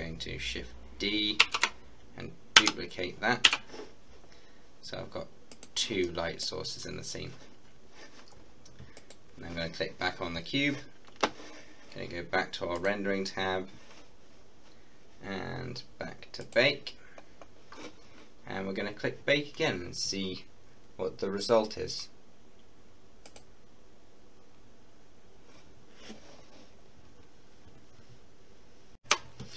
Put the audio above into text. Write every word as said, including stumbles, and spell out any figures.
going to Shift D and duplicate that. So I've got two light sources in the scene. And I'm going to click back on the cube. Going to go back to our rendering tab and back to bake. And we're going to click bake again and see what the result is.